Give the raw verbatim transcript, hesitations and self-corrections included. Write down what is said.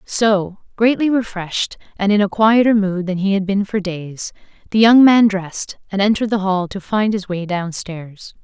So, greatly refreshed, and in a quieter mood than he had been for days, the young man dressed and entered the hall to find his way downstairs.